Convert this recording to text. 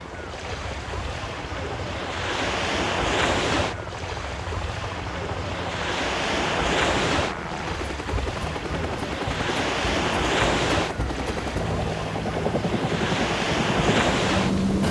(no speech)